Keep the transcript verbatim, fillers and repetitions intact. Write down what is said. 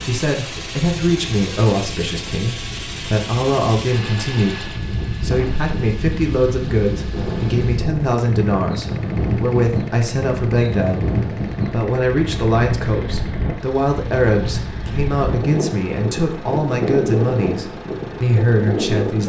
She said, "It has reached me, O auspicious king, that Ala al-Din continued, so he packed me fifty loads of goods and gave me ten thousand dinars, wherewith I set out for Baghdad. But when I reached the Lion's Copse, the wild Arabs came out against me and took all my goods and monies." He heard her chant these